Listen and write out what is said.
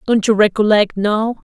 Don't you recollect now?